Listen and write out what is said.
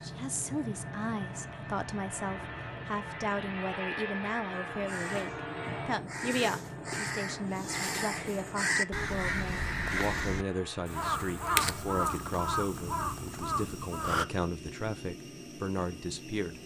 She has Sylvie's eyes, I thought to myself, half doubting whether even now I were fairly awake. Come, you be off, the station master roughly accosted the poor old man. I walked on the other side of the street. Before I could cross over, which was difficult on account of the traffic, Bernard disappeared.